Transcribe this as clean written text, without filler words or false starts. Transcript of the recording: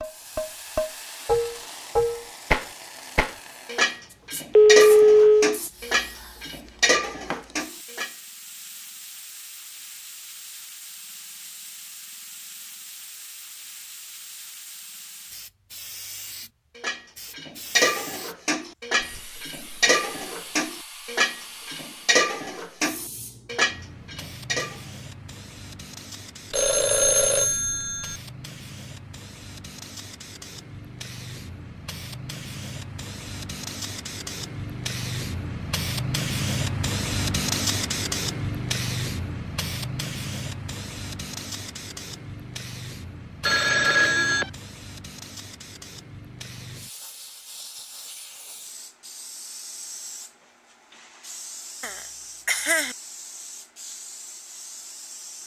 (no speech)